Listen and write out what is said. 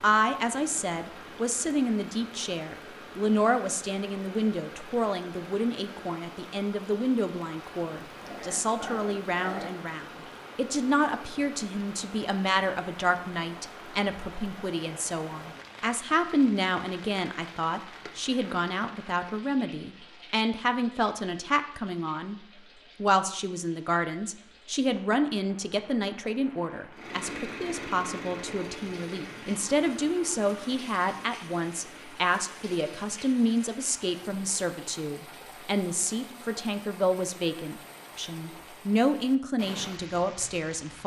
I, as I said, was sitting in the deep chair. Lenora was standing in the window, twirling the wooden acorn at the end of the window blind cord, desultorily round and round. It did not appear to him to be a matter of a dark night and a propinquity and so on. As happened now and again, I thought, she had gone out without her remedy, and having felt an attack coming on, whilst she was in the gardens, she had run in to get the nitrate in order, as quickly as possible to obtain relief. Instead of doing so, he had at once asked for the accustomed means of escape from his servitude, and the seat for Tankerville was vacant. No inclination to go upstairs and